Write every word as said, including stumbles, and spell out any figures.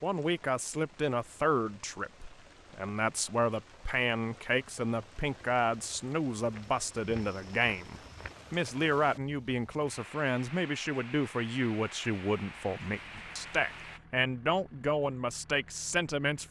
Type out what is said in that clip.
One week I slipped in a third trip, and that's where the pancakes and the pink-eyed snoozer busted into the game. Miss Learight and you being closer friends, maybe she would do for you what she wouldn't for me. Stay. And don't go and mistake sentiments